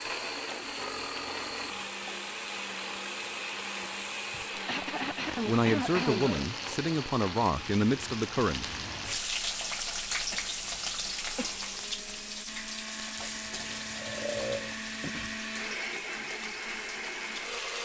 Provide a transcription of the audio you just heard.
when I observed a woman sitting upon a rock in the midst of the current.